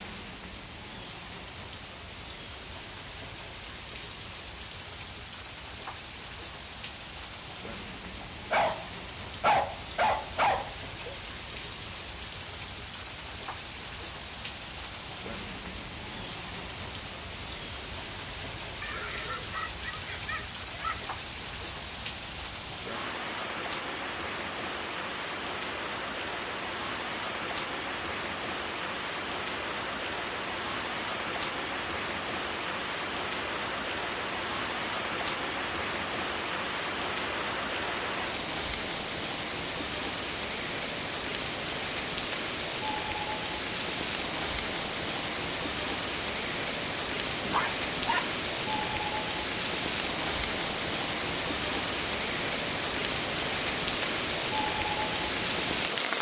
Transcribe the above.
(no speech)